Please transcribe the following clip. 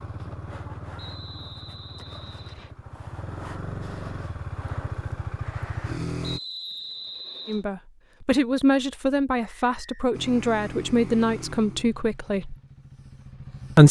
But it was measured for them by a fast approaching dread which made the nights come too quickly.